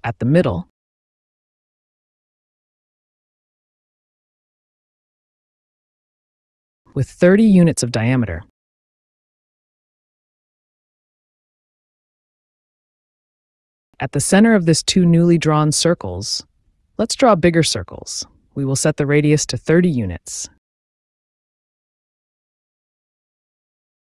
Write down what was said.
at the middle. With 30 units of diameter. At the center of this 2 newly drawn circles, let's draw bigger circles. We will set the radius to 30 units.